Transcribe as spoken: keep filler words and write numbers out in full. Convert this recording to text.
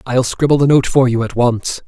I'll scribble the note for you at once.